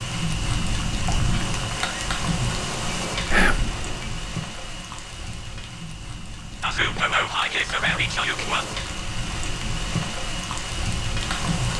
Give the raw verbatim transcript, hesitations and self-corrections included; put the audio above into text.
(no speech)